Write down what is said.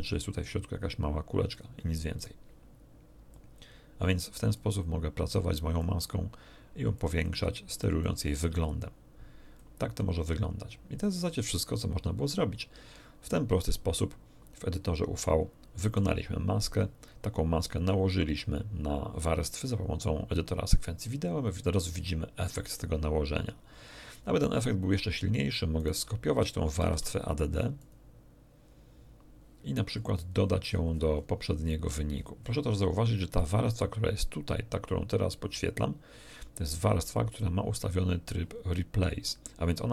że jest tutaj w środku jakaś mała kuleczka i nic więcej. A więc w ten sposób mogę pracować z moją maską i ją powiększać, sterując jej wyglądem. Tak to może wyglądać. I to jest w zasadzie wszystko, co można było zrobić. W ten prosty sposób w edytorze UV wykonaliśmy maskę. Taką maskę nałożyliśmy na warstwy za pomocą edytora sekwencji wideo. My teraz widzimy efekt tego nałożenia. Aby ten efekt był jeszcze silniejszy, mogę skopiować tą warstwę ADD i na przykład dodać ją do poprzedniego wyniku. Proszę też zauważyć, że ta warstwa, która jest tutaj, ta, którą teraz podświetlam, to jest warstwa, która ma ustawiony tryb Replace, a więc ona